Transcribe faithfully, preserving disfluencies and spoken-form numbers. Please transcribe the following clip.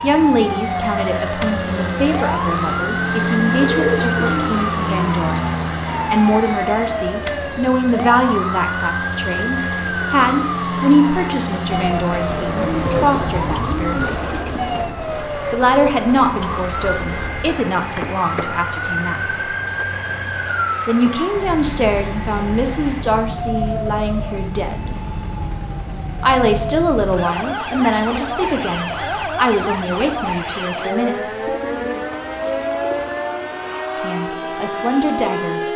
Young ladies counted it a point in the favor of their lovers if the engagement circlet came from Van Dorens, and Mortimer Darcy, knowing the value of that class of trade, had, when he purchased Mister Van Doren's business, fostered that spirit. The latter had not been forced open. It did not take long to ascertain that. "Then you came downstairs and found Missus Darcy lying here dead?" "I lay still a little while, and then I went to sleep again. I was only awake maybe two or three minutes." And a slender dagger